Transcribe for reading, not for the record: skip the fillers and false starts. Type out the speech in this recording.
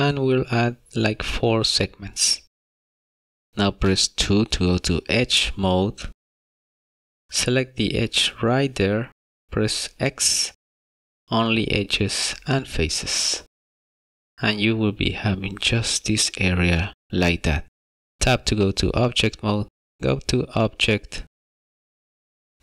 and we'll add like 4 segments. Now press 2 to go to edge mode. Select the edge right there, press X, only edges and faces. And you will be having just this area like that. Tap to go to object mode, go to object,